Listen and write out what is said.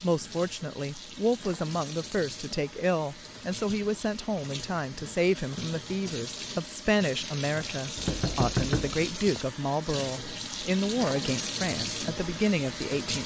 Most fortunately, Wolf was among the first to take ill, and so he was sent home in time to save him from the fevers of Spanish America, often with the great Duke of Marlborough, in the war against France at the beginning of the 18th